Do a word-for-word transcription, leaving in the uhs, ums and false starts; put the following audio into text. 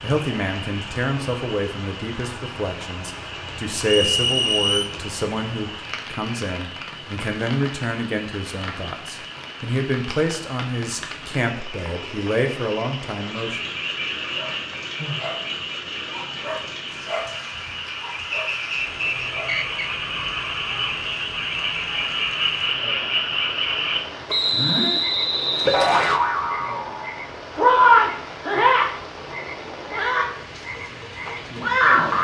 A healthy man can tear himself away from the deepest reflections to say a civil word to someone who comes in, and can then return again to his own thoughts. When he had been placed on his camp bed, he lay for a long time motionless.